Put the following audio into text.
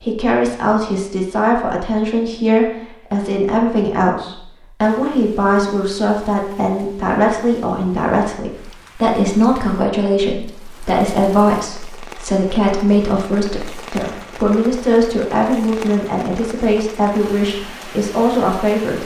He carries out his desire for attention here as in everything else, and what he buys will serve that end directly or indirectly. That is not congratulation, that is advice, said the cat made of worsted. For ministers to every movement and anticipates every wish is also a favorite.